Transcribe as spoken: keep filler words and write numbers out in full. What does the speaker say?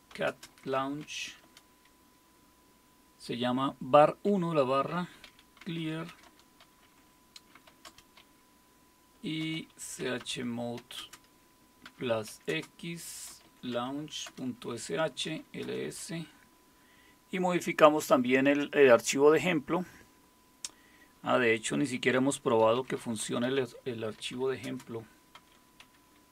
cat launch, se llama var uno la barra, clear y chmod plus x launch.sh ls, y modificamos también el, el archivo de ejemplo. Ah, de hecho ni siquiera hemos probado que funcione el, el archivo de ejemplo.